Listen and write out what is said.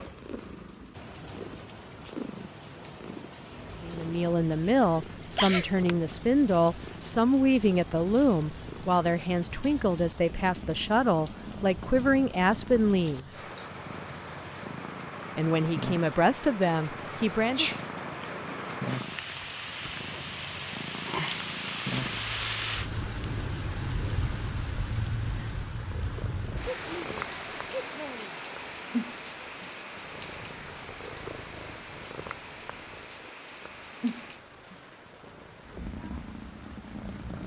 The meal in the mill, some turning the spindle, some weaving at the loom, while their hands twinkled as they passed the shuttle like quivering aspen leaves. And when he came abreast of them, he brandished